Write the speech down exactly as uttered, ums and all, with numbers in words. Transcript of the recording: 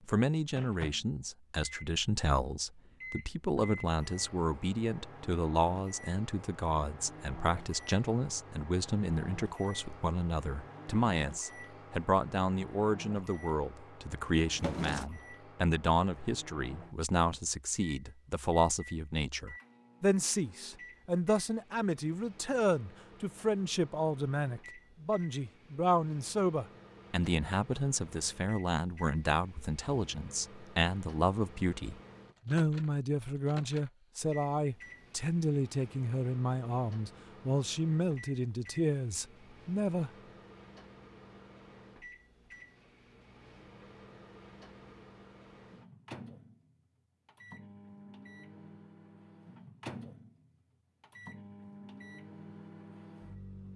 For many generations, as tradition tells, the people of Atlantis were obedient to the laws and to the gods, and practiced gentleness and wisdom in their intercourse with one another. Timaeus had brought down the origin of the world to the creation of man, and the dawn of history was now to succeed the philosophy of nature. Then cease, and thus in amity return to friendship aldermanic, bungy, brown and sober. And the inhabitants of this fair land were endowed with intelligence and the love of beauty. No, my dear Fragrantia, said I, tenderly taking her in my arms, while she melted into tears. Never.